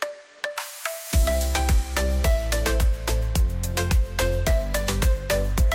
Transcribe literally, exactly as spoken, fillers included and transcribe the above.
(no speech)